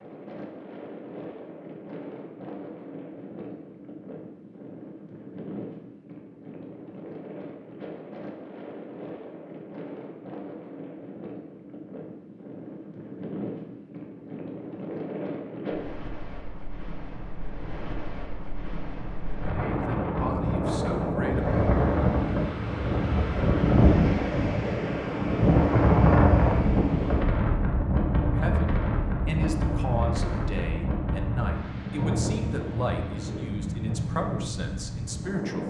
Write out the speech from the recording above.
It would seem that light is used in its proper sense in spiritual